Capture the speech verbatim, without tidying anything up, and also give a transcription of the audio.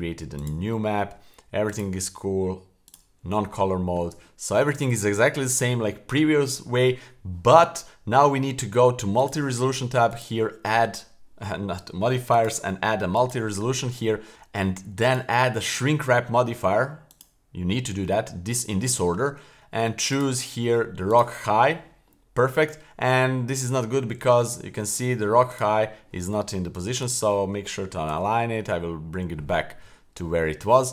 created a new map. Everything is cool. Non-color mode. So everything is exactly the same like previous way, but now we need to go to multi-resolution tab here, add uh, not modifiers, and add a multi-resolution here, and then add a shrink wrap modifier. You need to do that this in this order, and choose here the rock high. Perfect. And this is not good because you can see the rock high is not in the position, so make sure to align it. I will bring it back to where it was.